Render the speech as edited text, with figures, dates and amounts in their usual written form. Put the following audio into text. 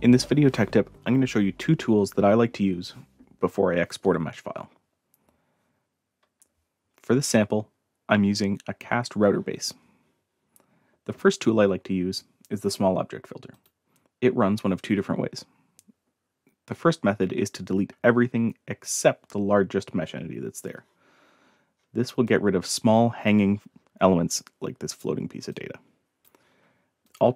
In this video tech tip, I'm going to show you two tools that I like to use before I export a mesh file. For this sample, I'm using a cast router base. The first tool I like to use is the small object filter. It runs one of two different ways. The first method is to delete everything except the largest mesh entity that's there. This will get rid of small hanging elements like this floating piece of data.